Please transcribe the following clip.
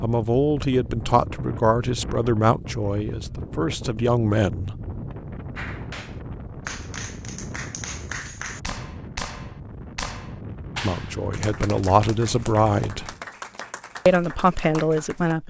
From of old he had been taught to regard his brother Mountjoy as the first of young men. Mountjoy had been allotted as a bride. On the pump handle as it went up.